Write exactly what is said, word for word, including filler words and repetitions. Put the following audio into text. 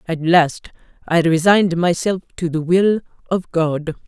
At last I resigned myself to the will of God.